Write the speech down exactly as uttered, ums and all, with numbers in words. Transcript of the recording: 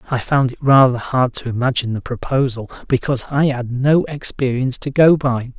I found it rather hard to imagine the proposal because I had no experience to go by.